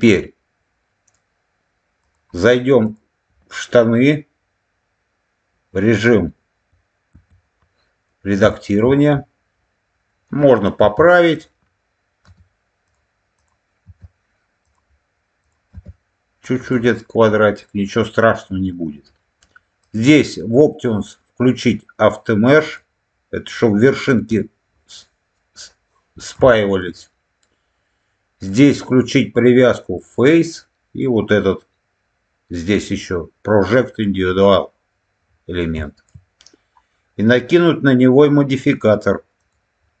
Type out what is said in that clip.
Теперь зайдем в штаны, режим редактирования. Можно поправить. Чуть-чуть этот квадратик, ничего страшного не будет. Здесь в Options включить автомеш, это чтобы вершинки спаивались. Здесь включить привязку Face и вот этот здесь еще Project Individual элемент. И накинуть на него модификатор.